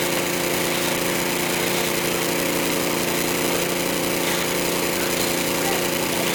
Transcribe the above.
(no speech)